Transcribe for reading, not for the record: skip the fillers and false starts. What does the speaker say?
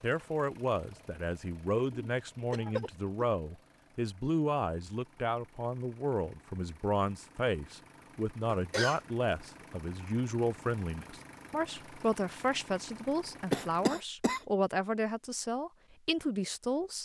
Therefore it was that as he rode the next morning into the Row, his blue eyes looked out upon the world from his bronzed face, with not a jot less of his usual friendliness. Brought their fresh vegetables and flowers, or whatever they had to sell, into these stalls